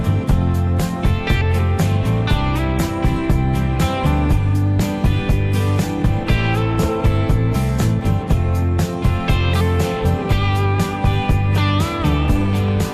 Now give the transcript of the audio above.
(no speech)